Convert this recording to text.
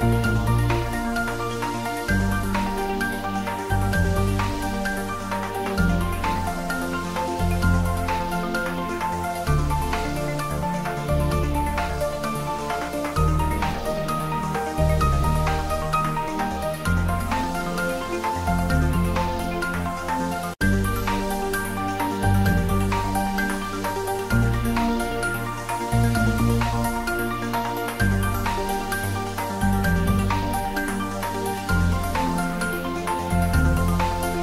(no speech)